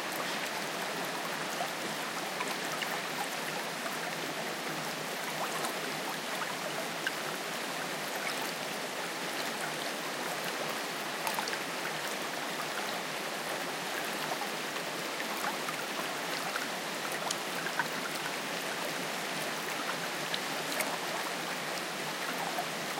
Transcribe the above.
(no speech)